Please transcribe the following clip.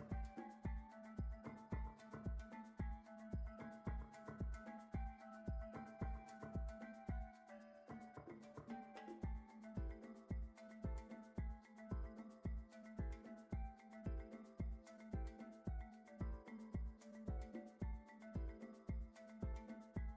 (no speech)